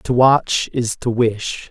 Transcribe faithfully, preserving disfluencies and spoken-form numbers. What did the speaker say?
To watch is to wish.